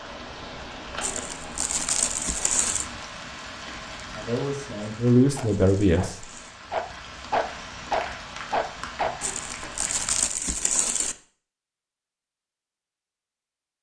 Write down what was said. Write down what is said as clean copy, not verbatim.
Release the barriers.